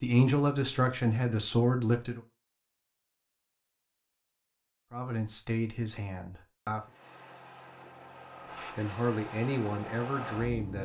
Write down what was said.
The angel of destruction had the sword lifted. Providence stayed his hand. And hardly anyone ever dreamed that